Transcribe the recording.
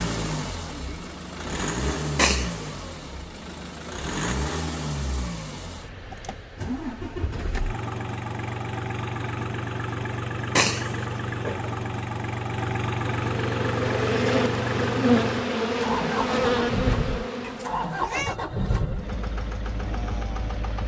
(no speech)